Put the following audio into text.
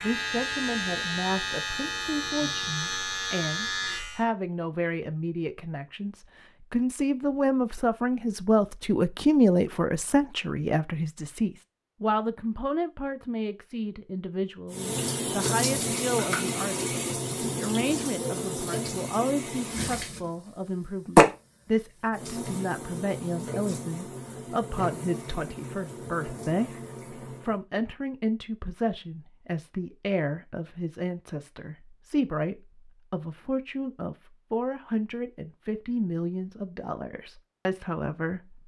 This gentleman had amassed a princely fortune, and, having no very immediate connections, conceived the whim of suffering his wealth to accumulate for a century after his decease. While the component parts may exceed individually the highest skill of an artist, the arrangement of the parts will always be susceptible of improvement. This act did not prevent young Ellison, upon his 21st birthday, from entering into possession as the heir of his ancestor, Seabright, of a fortune of $450 million. However,